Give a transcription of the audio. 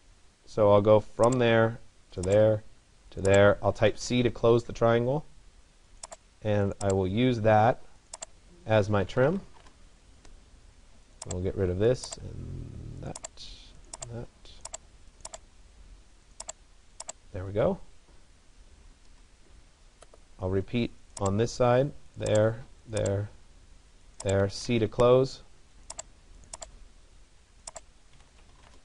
So I'll go from there to there to there. I'll type C to close the triangle, and I will use that as my trim. We'll get rid of this and that. There we go. I'll repeat on this side. There, there, there. C to close.